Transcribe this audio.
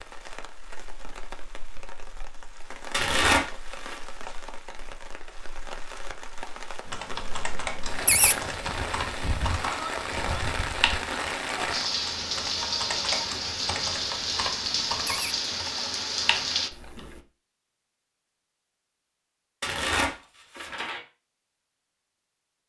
(no speech)